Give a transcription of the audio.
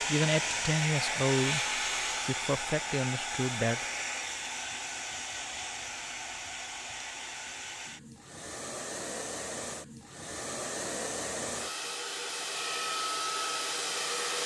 Even at 10 years old, she perfectly understood that